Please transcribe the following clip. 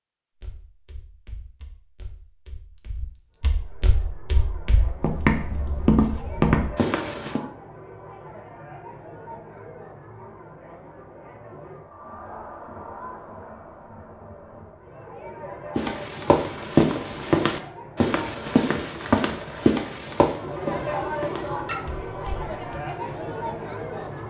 (no speech)